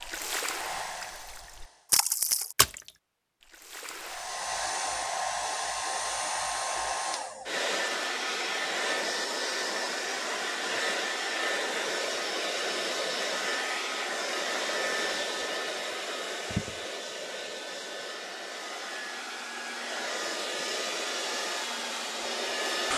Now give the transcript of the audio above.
(no speech)